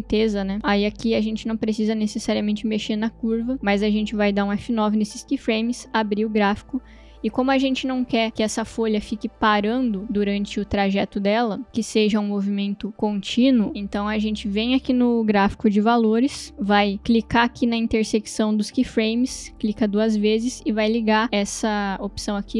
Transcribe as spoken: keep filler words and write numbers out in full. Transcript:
certeza, né? Aí aqui a gente não precisa necessariamente mexer na curva, mas a gente vai dar um F nove nesses keyframes, abrir o gráfico. E como a gente não quer que essa folha fique parando durante o trajeto dela, que seja um movimento contínuo, então a gente vem aqui no gráfico de valores, vai clicar aqui na intersecção dos keyframes, clica duas vezes e vai ligar essa opção aqui,